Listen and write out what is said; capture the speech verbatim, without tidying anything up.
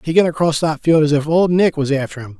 He got across that field as if Old Nick was after him.